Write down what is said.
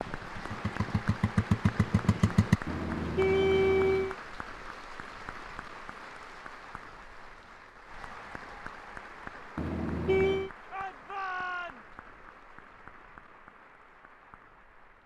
(no speech)